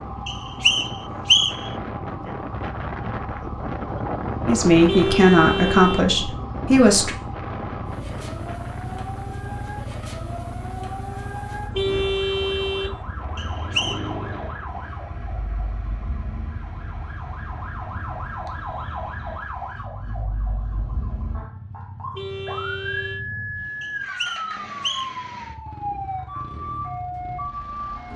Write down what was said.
He cannot accomplish. He was